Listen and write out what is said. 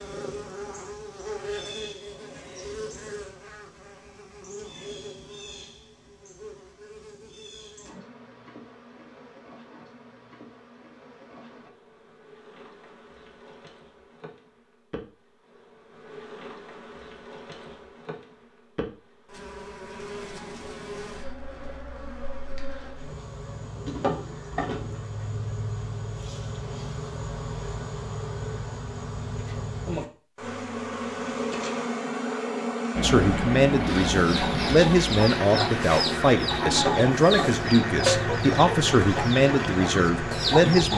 Who commanded the reserve, led his men off without fighting. Andronicus Ducas, the officer who commanded the reserve, led his